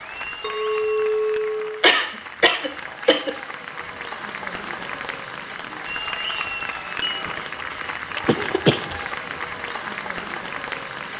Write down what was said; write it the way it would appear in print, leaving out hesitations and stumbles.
(no speech)